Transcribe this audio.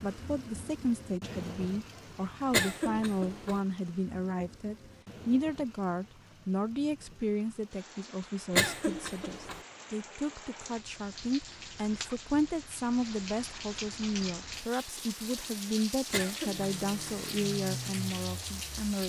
But what the second stage had been, or how the final one had been arrived at, neither the guard nor the experienced detective officers could suggest. They took to card sharping and frequented some of the best hotels in New York. Perhaps it would have been better had I done so earlier and more often.